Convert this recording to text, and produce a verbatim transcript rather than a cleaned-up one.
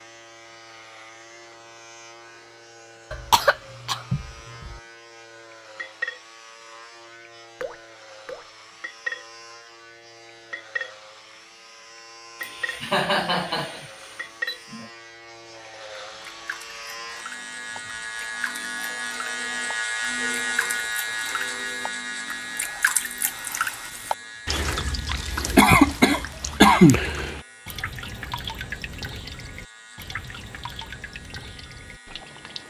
(no speech)